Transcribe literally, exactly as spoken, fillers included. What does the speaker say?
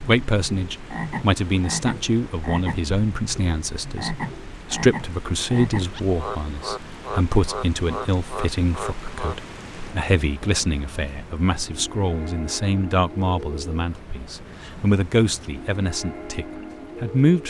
great personage might have been the statue of one of his own princely ancestors, stripped of a crusader's war harness and put into an ill-fitting frock coat, a heavy, glistening affair of massive scrolls in the same dark marble as the mantelpiece, and with a ghostly, evanescent tick, had moved